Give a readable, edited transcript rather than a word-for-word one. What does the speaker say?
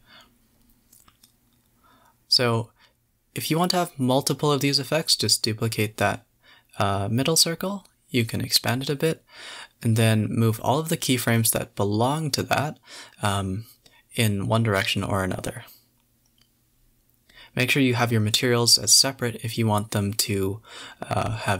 So if you want to have multiple of these effects, just duplicate that middle circle. You can expand it a bit, and then move all of the keyframes that belong to that in one direction or another. Make sure you have your materials as separate if you want them to have